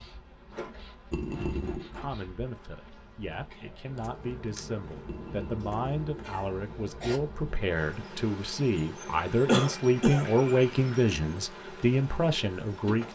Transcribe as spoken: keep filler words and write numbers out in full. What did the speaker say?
Common benefit. Yet it cannot be dissembled that the mind of Alaric was ill prepared to receive, either in sleeping or waking visions, the impression of Greek